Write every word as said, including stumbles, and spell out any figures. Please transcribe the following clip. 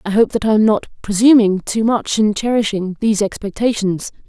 I hope that I am not presuming too much in cherishing these expectations.